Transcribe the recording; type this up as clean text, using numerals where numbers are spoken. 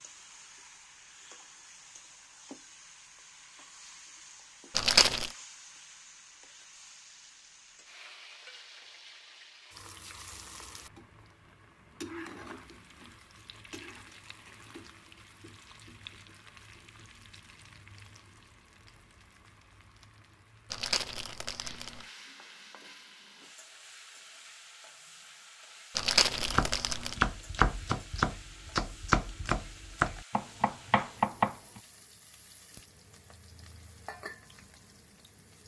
(no speech)